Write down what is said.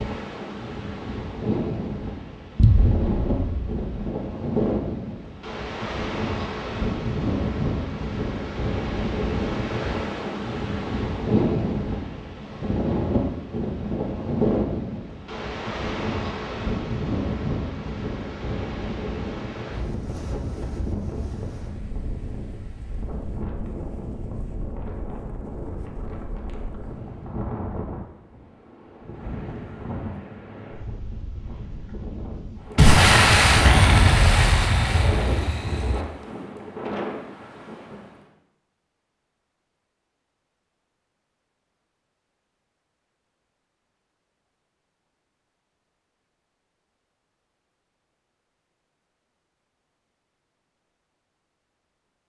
(no speech)